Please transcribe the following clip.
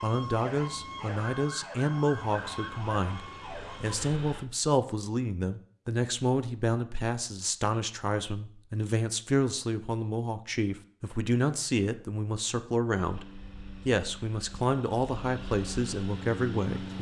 Onondagas, Oneidas, and Mohawks were combined, and Stanislav himself was leading them. The next moment he bounded past his astonished tribesmen and advanced fearlessly upon the Mohawk chief. If we do not see it, then we must circle around. Yes, we must climb to all the high places and look every way.